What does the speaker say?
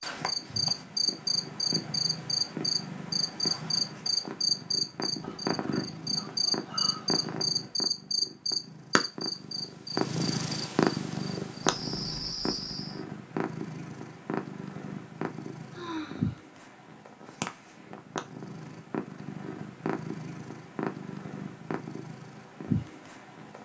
(no speech)